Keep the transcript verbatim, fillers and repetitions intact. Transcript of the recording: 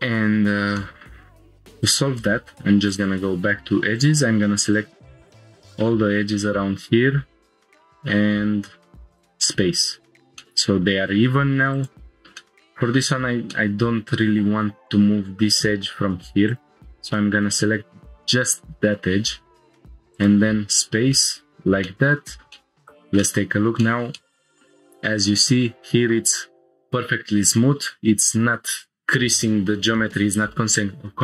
And uh, to solve that, I'm just gonna go back to edges. I'm gonna select all the edges around here and space, so they are even now. For this one, I, I don't really want to move this edge from here, so I'm gonna select just that edge and then space like that. Let's take a look now. As you see here, it's perfectly smooth. It's not creasing the geometry, it's not constant